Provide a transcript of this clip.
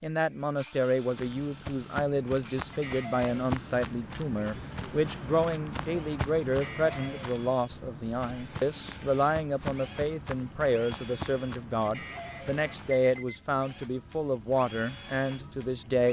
In that monastery was a youth whose eyelid was disfigured by an unsightly tumor, which, growing daily greater, threatened the loss of the eye. This, relying upon the faith and prayers of the servant of God, the next day it was found to be full of water, and to this day